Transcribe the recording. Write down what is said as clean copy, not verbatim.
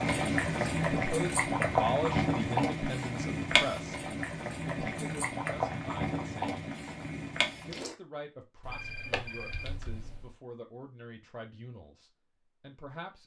Opposed to abolish the independence of the press. Give us the right of prosecuting your offenses before the ordinary tribunals, and perhaps